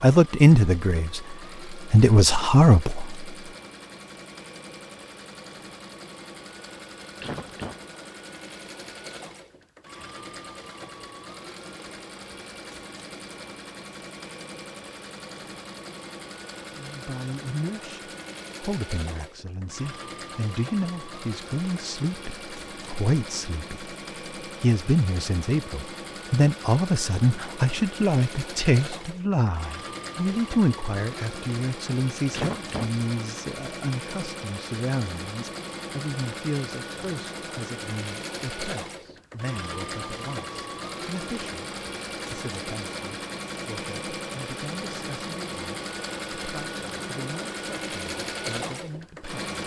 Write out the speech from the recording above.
I looked into the graves, and it was horrible. Hold up, Your Excellency, and do you know he's growing sleepy, quite sleepy. He has been here since April, and then all of a sudden I should like a taste of life. I need to inquire after Your Excellency's health in these unaccustomed surroundings. Everyone feels at first as it were depressed. Many woke up at once. An official, a civil council, woke up and began discussing the plans for the new section of the government department.